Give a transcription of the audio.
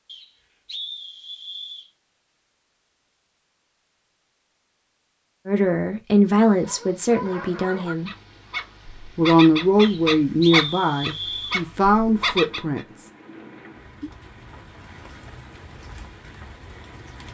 Murder and violence would certainly be done him. But on the roadway nearby, he found footprints.